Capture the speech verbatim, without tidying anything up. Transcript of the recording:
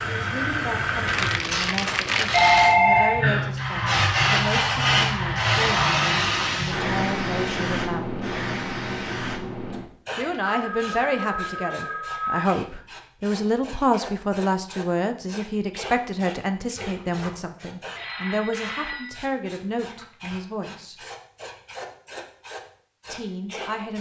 Leaning back comfortably in a nest of cushions, in her very latest dress, with a most congenial, full figure, and a tall and well-shaded mouth. "You and I have been very happy together, I hope." There was a little pause before the last two words, as if he had expected her to anticipate them with something, and there was a half interrogative note in his voice. Teens, I had